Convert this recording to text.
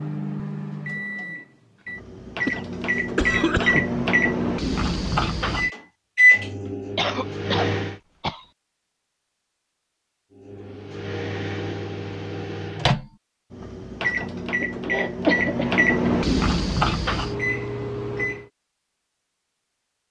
(no speech)